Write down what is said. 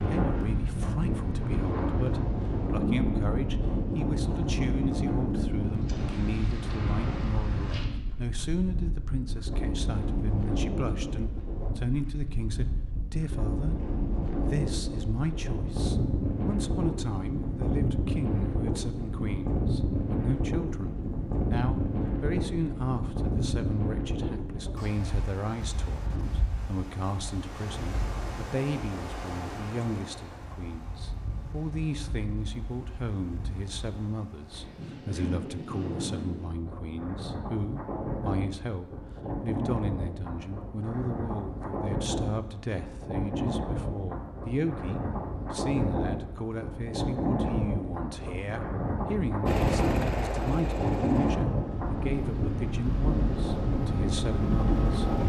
They were really frightful to behold, but, plucking up courage, he whistled a tune as he walked through them, looking neither to the right nor the left. No sooner did the princess catch sight of him than she blushed and, turning to the king, said, "Dear father, this is my choice. Once upon a time there lived a king who had 7 queens, but no children. Now, very soon after the 7 wretched hapless queens had their eyes torn out and were cast into prison, a baby was born of the youngest of the queens. All these things he brought home to his 7 mothers, as he loved to call the 7 blind queens, who, by his help, lived on in their dungeon when all the world thought they had starved to death ages before. The yogi, seeing the lad, called out fiercely, "What do you want here?" Hearing this, the lad was delighted with the measure and gave up the pigeon at once to his 7 mothers.